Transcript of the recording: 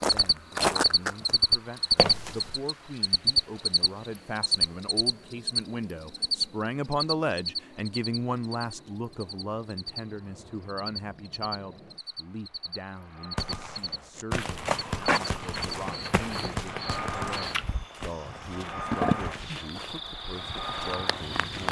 Then, before anyone could prevent her, the poor queen beat open the rotted fastening of an old casement window, sprang upon the ledge, and giving one last look of love and tenderness to her unhappy child, leaped down into the sea, surging towards the rock, God, who was the father of the two, took the purse with the 12 golden coins.